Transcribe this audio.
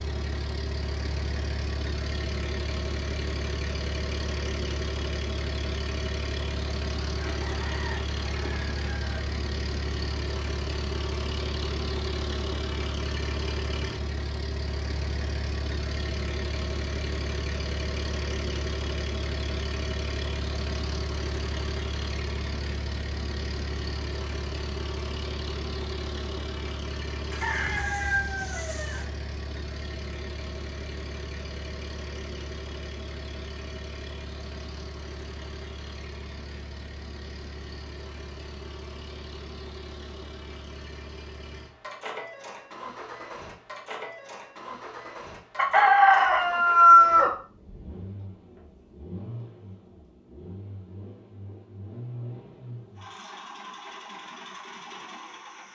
(no speech)